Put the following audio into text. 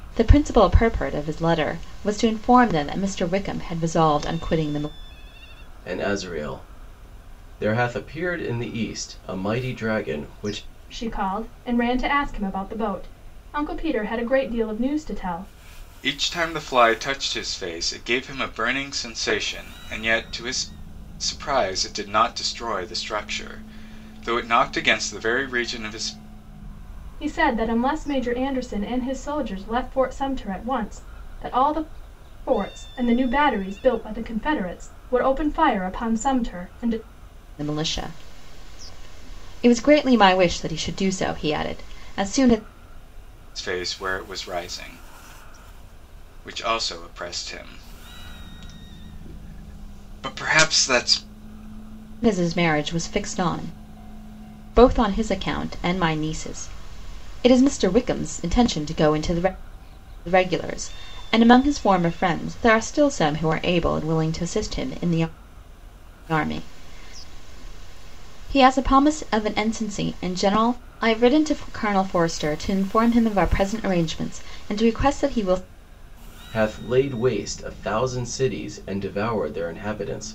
The principal purport of his letter was to inform them that Mr. Wickham had resolved on quitting the And Azrael, there hath appeared in the east a mighty dragon, which she called, and ran to ask him about the boat. Uncle Peter had a great deal of news to tell. Each time the fly touched his face, it gave him a burning sensation, and yet, to his surprise, it did not destroy the structure, though it knocked against the very region of his... He said that unless Major Anderson and his soldiers left Fort Sumter at once, that all the forts and the new batteries built by the Confederates would open fire upon Sumter and the militia. It was greatly my wish that he should do so, he added, as soon as his face where it was rising, which also oppressed him. But perhaps that's... as his marriage was fixed on, both on his account and my niece's. It is Mr. Wickham's intention to go into the regulars, and among his former friends there are still some who are able and willing to assist him in the army. He has a promise of an ensigncy in general. I have written to Colonel Forster to inform him of our present arrangements, and to request that he will hath laid waste 1,000 cities and devoured their inhabitants.